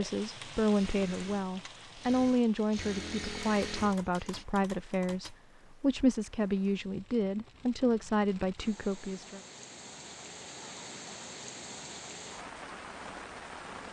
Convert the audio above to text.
Berwin paid her well, and only enjoined her to keep a quiet tongue about his private affairs, which Mrs. Kebby usually did, until excited by too copious drink.